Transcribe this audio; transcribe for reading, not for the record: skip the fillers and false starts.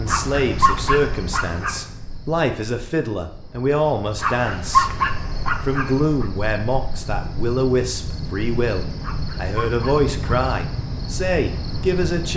and slaves of circumstance. Life is a fiddler, and we all must dance. From gloom where mocks that will-o'-wisp free will, I heard a voice cry, say, give us a chance.